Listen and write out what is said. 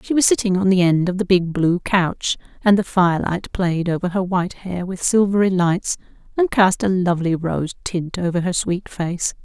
She was sitting on the end of the big blue couch, and the firelight played over her white hair with silvery lights and cast a lovely rose tint over her sweet face.